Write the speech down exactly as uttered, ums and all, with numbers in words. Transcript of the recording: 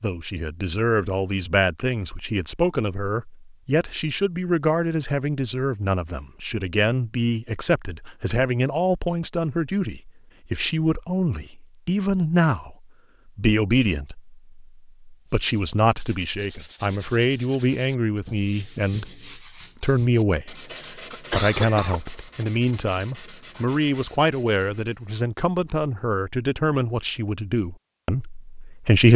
Though she had deserved all these bad things which he had spoken of her, yet she should be regarded as having deserved none of them, should again be accepted as having in all points done her duty, if she would only, even now, be obedient. But she was not to be shaken. I'm afraid you will be angry with me and turn me away, but I cannot help it. In the meantime, Marie was quite aware that it was incumbent on her to determine what she would do, and she